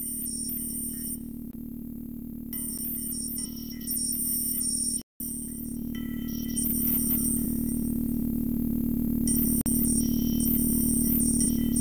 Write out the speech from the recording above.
(no speech)